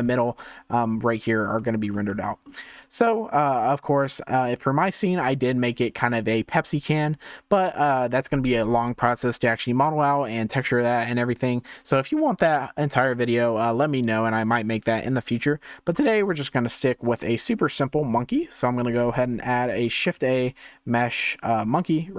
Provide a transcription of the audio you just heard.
middle right here are going to be rendered out. So of course, for my scene, I did make it kind of a Pepsi can, but that's going to be a long process to actually model out and texture that and everything. So if you want that entire video, let me know and I might make that in the future. But today we're just going to stick with a super simple monkey. So I'm going to go ahead and add a Shift A mesh monkey